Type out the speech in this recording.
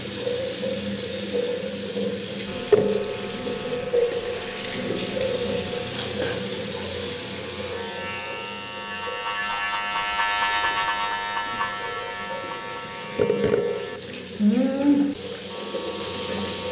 (no speech)